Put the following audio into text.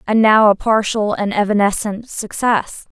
and now a partial and evanescent success.